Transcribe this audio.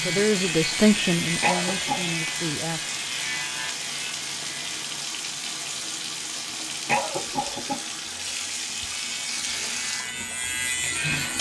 So there is a distinction in illness and CF.